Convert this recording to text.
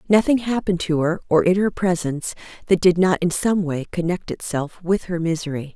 Nothing happened to her or in her presence that did not in some way connect itself with her misery.